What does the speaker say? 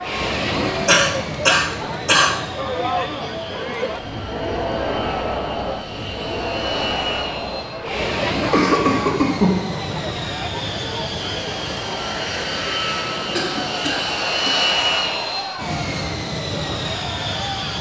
(no speech)